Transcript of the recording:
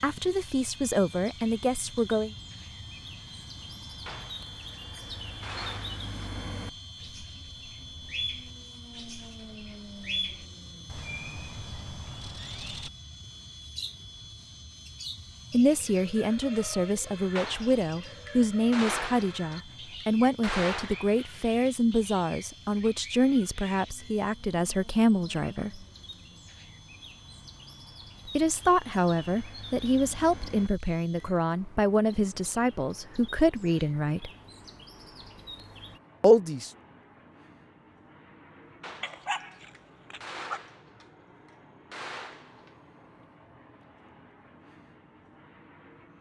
After the feast was over and the guests were going... In this year he entered the service of a rich widow, whose name was Khadijah, and went with her to the great fairs and bazaars, on which journeys perhaps he acted as her camel driver. It is thought, however, that he was helped in preparing the Quran by one of his disciples who could read and write. All these